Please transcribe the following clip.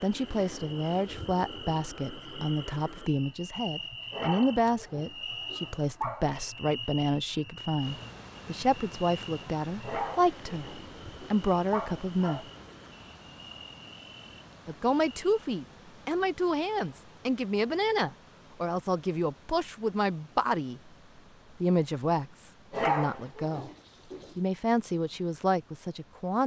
Then she placed a large flat basket on the top of the image's head, and in the basket she placed the best ripe bananas she could find. The shepherd's wife looked at her, liked her, and brought her a cup of milk. "Let go my 2 feet and my 2 hands, and give me a banana, or else I'll give you a push with my body." The image of wax did not let go. You may fancy what she was like with such a quantity